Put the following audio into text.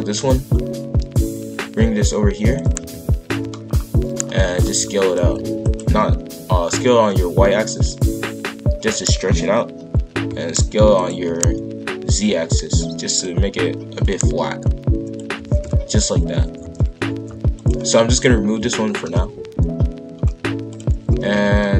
this one, bring this over here, and just scale it out. Not scale on your y-axis, just to stretch it out, and scale on your z-axis, just to make it a bit flat, just like that. So I'm just gonna remove this one for now, and